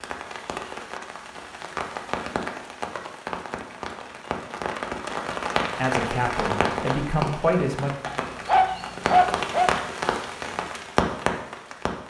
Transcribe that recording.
As a captain, had become quite as much